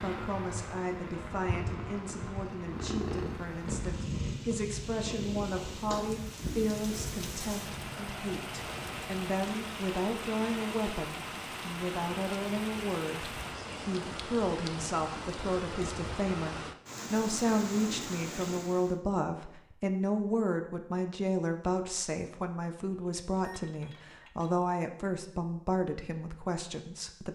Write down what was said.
Chromis eyed the defiant and insubordinate chieftain for an instant, his expression one of haughty, fearless contempt and hate. And then, without drawing a weapon, and without uttering a word, he hurled himself at the throat of his defamer. No sound reached me from the world above, and no word would my jailer vouchsafe when my food was brought to me, although I at first bombarded him with questions.